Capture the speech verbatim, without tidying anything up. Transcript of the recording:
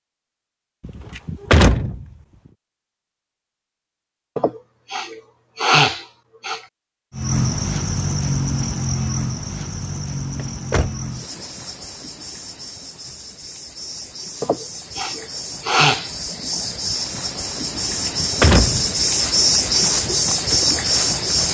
(no speech)